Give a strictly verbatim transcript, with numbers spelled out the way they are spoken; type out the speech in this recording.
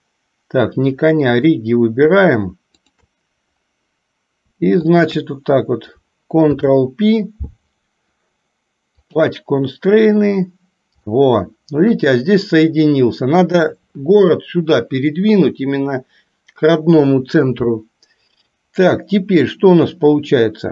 Так, не коня, риги выбираем. И значит вот так вот контрол-P. Патч констрейны. Во. Видите, а здесь соединился. Надо город сюда передвинуть, именно к родному центру. Так, теперь что у нас получается?